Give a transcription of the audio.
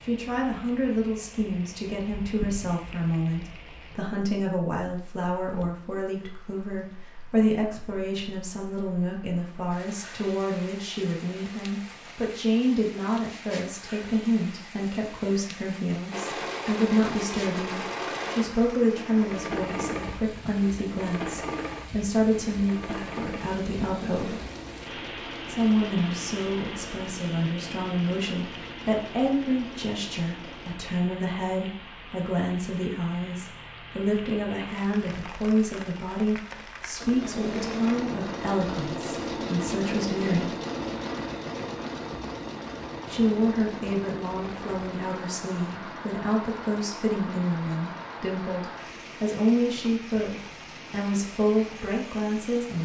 She tried 100 little schemes to get him to herself for a moment, the hunting of a wild flower or a four-leaved clover, or the exploration of some little nook in the forest toward which she would lead him. But Jane did not at first take the hint and kept close to her heels. I would not disturb you. She spoke with a tremulous voice and a quick, uneasy glance, and started to move backward out of the alcove. Some women are so expressive under strong emotion that every gesture, a turn of the head, a glance of the eyes, the lifting of a hand, or the poise of the body, speaks with a tone of eloquence, and such was Mary. She wore her favorite long flowing outer sleeve, without the close-fitting inner one, dimpled, as only she could, and was full of bright glances and